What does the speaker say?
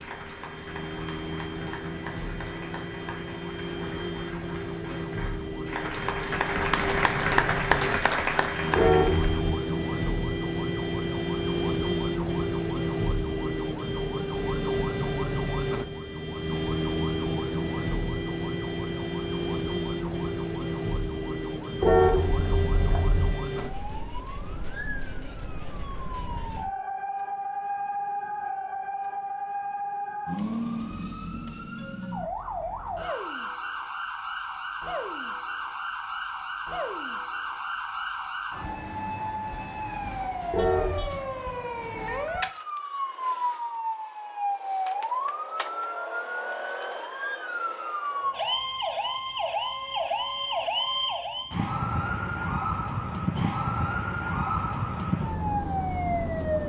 (no speech)